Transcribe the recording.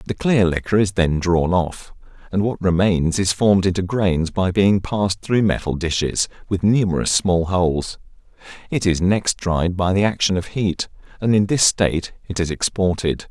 The clear liquor is then drawn off, and what remains is formed into grains by being passed through metal dishes with numerous small holes. It is next dried by the action of heat, and in this state it is exported.